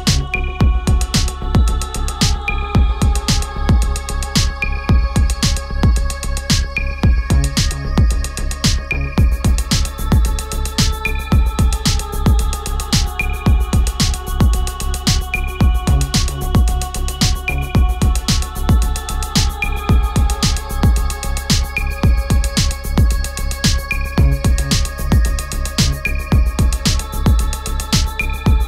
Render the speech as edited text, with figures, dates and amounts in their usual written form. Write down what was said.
(no speech)